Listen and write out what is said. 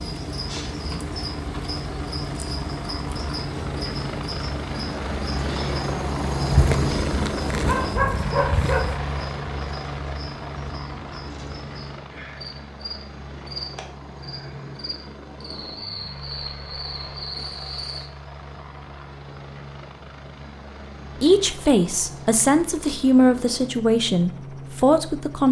Each face a sense of the humor of the situation, fought with the